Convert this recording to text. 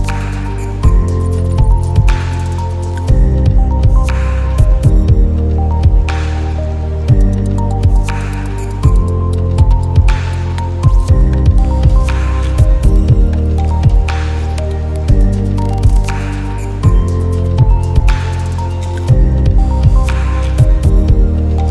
(no speech)